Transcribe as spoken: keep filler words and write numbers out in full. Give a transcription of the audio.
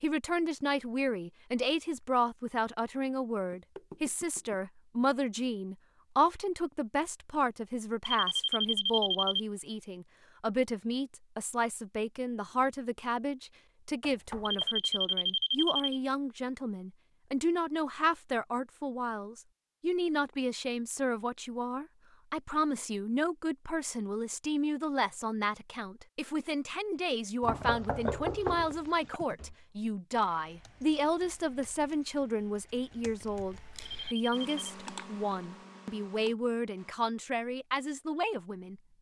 He returned at night weary, and ate his broth without uttering a word. His sister, Mother Jean, often took the best part of his repast from his bowl while he was eating, a bit of meat, a slice of bacon, the heart of the cabbage, to give to one of her children. You are a young gentleman, and do not know half their artful wiles. You need not be ashamed, sir, of what you are. I promise you, no good person will esteem you the less on that account. If within ten days you are found within twenty miles of my court, you die. The eldest of the seven children was eight years old, the youngest, one. Be wayward and contrary, as is the way of women.